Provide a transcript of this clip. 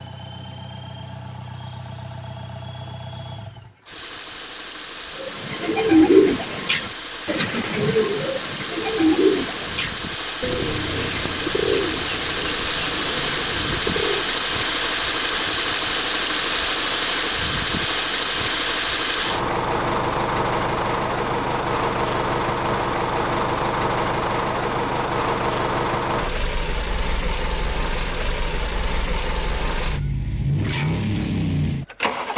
(no speech)